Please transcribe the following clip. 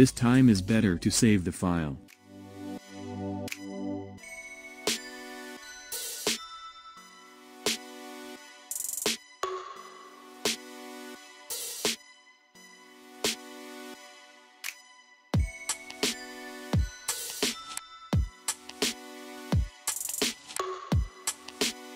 This time is better to save the file.